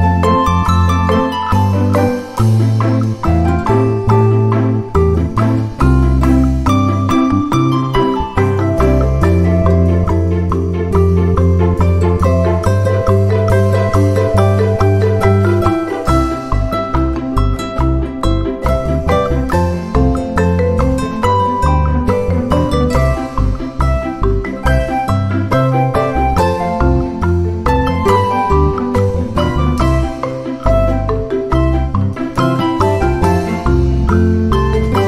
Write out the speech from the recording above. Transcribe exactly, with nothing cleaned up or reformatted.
(no speech)